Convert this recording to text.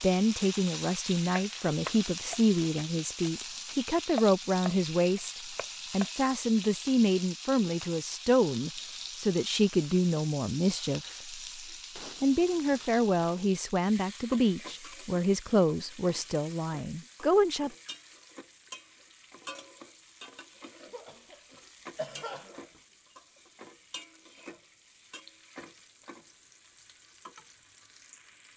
Then, taking a rusty knife from a heap of seaweed at his feet, he cut the rope round his waist and fastened the sea maiden firmly to a stone so that she could do no more mischief. And bidding her farewell, he swam back to the beach, where his clothes were still lying. Go and shut...